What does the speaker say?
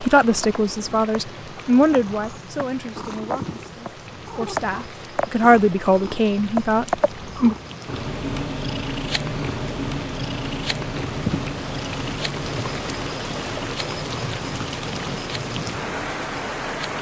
He thought the stick was his father's, and wondered why so interesting a walking stick, or staff. It could hardly be called a cane, he thought.